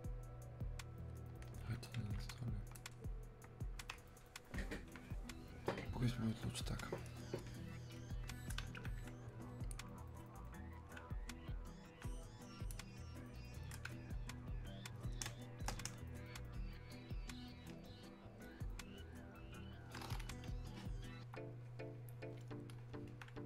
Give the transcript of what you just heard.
Пусть будет лучше так.